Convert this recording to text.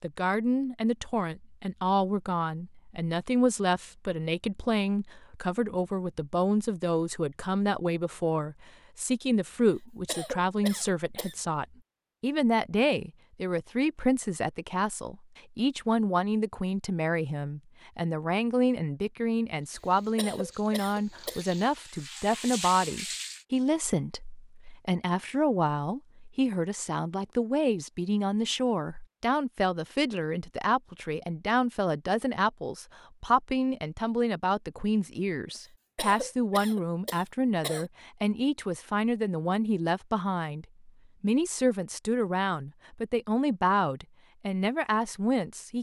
the garden and the torrent, and all were gone, and nothing was left but a naked plain covered over with the bones of those who had come that way before, seeking the fruit which the traveling servant had sought. Even that day there were 3 princes at the castle, each one wanting the queen to marry him, and the wrangling and bickering and squabbling that was going on was enough to deafen a body. He listened, and after a while he heard a sound like the waves beating on the shore. Down fell the fiddler into the apple tree, and down fell a dozen apples, popping and tumbling about the queen's ears. Passed through one room after another, and each was finer than the one he left behind. Many servants stood around, but they only bowed, and never asked whence he